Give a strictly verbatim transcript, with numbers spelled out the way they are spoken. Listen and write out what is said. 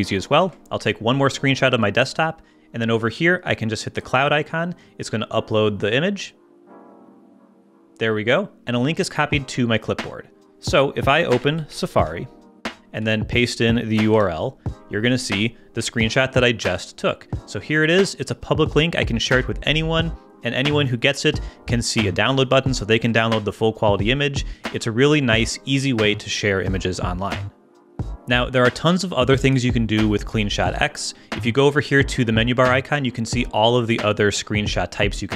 easy as well. I'll take one more screenshot of my desktop, and then over here, I can just hit the cloud icon. It's going to upload the image. There we go. And a link is copied to my clipboard. So if I open Safari and then paste in the U R L, you're going to see the screenshot that I just took. So here it is. It's a public link. I can share it with anyone, and anyone who gets it can see a download button so they can download the full quality image. It's a really nice, easy way to share images online. Now, there are tons of other things you can do with CleanShot X. If you go over here to the menu bar icon, you can see all of the other screenshot types you can